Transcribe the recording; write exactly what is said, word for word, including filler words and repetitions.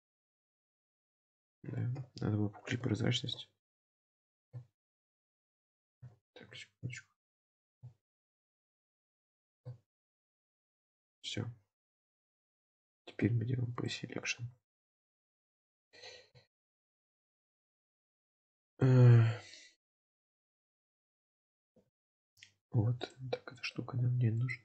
Да, надо выпуклить прозрачность. Так, секундочку. Все. Теперь мы делаем pre-selection. Вот так эта штука нам не нужна.